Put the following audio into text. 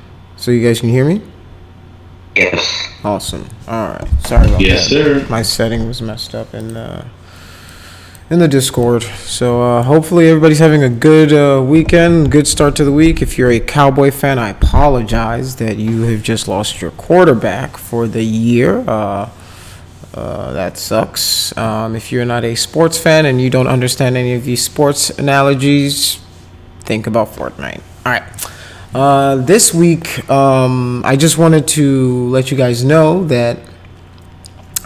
So you guys can hear me? Yes. Awesome. All right. Sorry about that. Yes, sir. My setting was messed up in the Discord. So hopefully everybody's having a good weekend, good start to the week. If you're a Cowboy fan, I apologize that you have just lost your quarterback for the year. That sucks. If you're not a sports fan and you don't understand any of these sports analogies, think about Fortnite. All right. This week, I just wanted to let you guys know that